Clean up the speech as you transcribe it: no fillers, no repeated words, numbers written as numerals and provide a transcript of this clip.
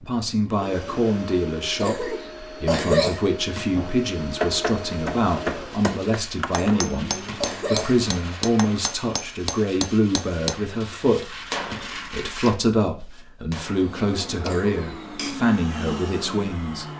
Passing by a corn dealer's shop, in front of which a few pigeons were strutting about, unmolested by anyone, the prisoner almost touched a grey bluebird with her foot. It fluttered up and flew close to her ear, fanning her with its wings.